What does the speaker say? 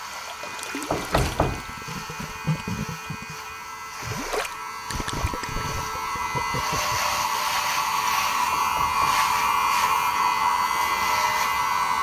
(no speech)